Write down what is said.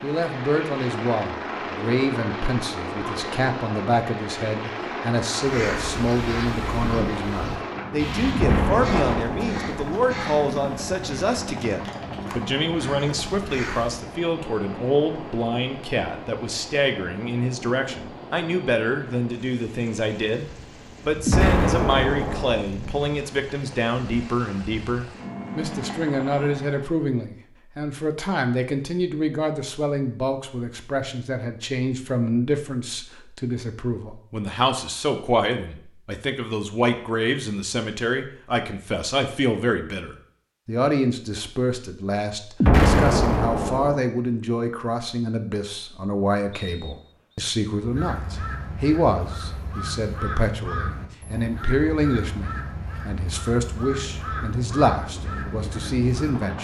He left Bert on his wall, grave and pensive, with his cap on the back of his head and a cigarette smoldering in the corner of his mouth. They do give far beyond their means, but the Lord calls on such as us to give. But Jimmy was running swiftly across the field toward an old, blind cat that was staggering in his direction. I knew better than to do the things I did, but sin is a miry clay, pulling its victims down deeper and deeper. Mr. Stringer nodded his head approvingly, and for a time they continued to regard the swelling bulks with expressions that had changed from indifference to disapproval. When the house is so quiet and I think of those white graves in the cemetery, I confess I feel very bitter. The audience dispersed at last, discussing how far they would enjoy crossing an abyss on a wire cable. Secret or not, he was, he said perpetually, an imperial Englishman, and his first wish and his last was to see his invention